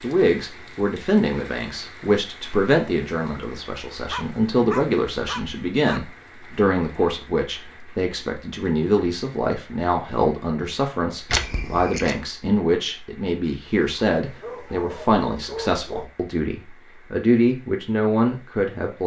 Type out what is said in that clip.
The Whigs, who were defending the banks, wished to prevent the adjournment of the special session until the regular session should begin, during the course of which they expected to renew the lease of life now held under sufferance by the banks, in which, it may be here said, they were finally successful. A duty which no one could have